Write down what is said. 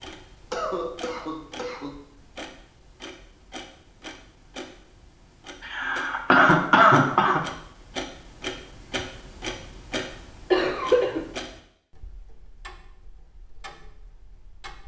(no speech)